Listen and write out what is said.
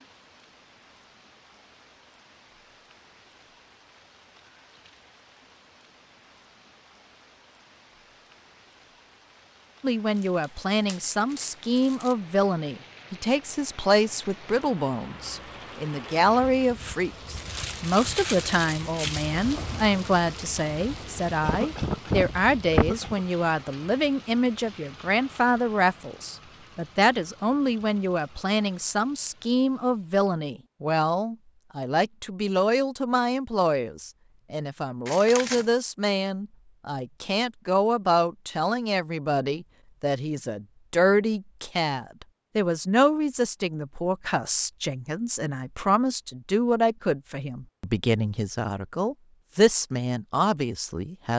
When you are planning some scheme of villainy, he takes his place with Brittlebones in the gallery of freaks. "Most of the time, old man, I am glad to say," said I. "There are days when you are the living image of your grandfather Raffles, but that is only when you are planning some scheme of villainy." "Well, I like to be loyal to my employers, and if I'm loyal to this man, I can't go about telling everybody that he's a dirty cad." There was no resisting the poor cuss, Jenkins, and I promised to do what I could for him. Beginning his article, "This man obviously has